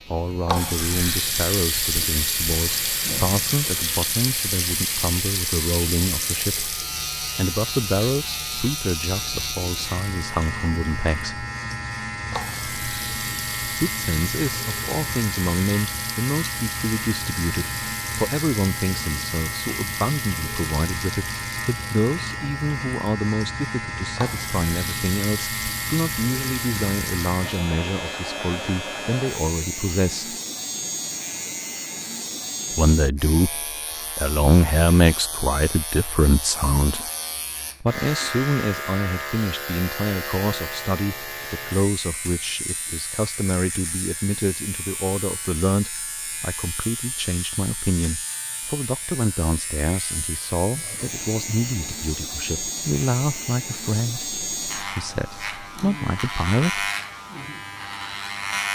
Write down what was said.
All around the room the sparrows stood against the walls, fastened at the bottom so they wouldn't crumble with the rolling of the ship. And above the barrels, 3 jugs of all sizes hung from wooden pegs. Sixth is, of all things among men, the most equally distributed, for everyone thinks himself so abundantly provided with it that those even who are the most difficult to satisfy in everything else do not usually desire a larger measure of this quality than they already possess. When they do, their long hair makes quite a different sound. But as soon as I had finished the entire course of study, the close of which it is customary to be admitted into the order of the learned, I completely changed my opinion. For the doctor went downstairs and he saw that it was indeed a beautiful ship. "You laugh like a friend," he said, "not like a pirate."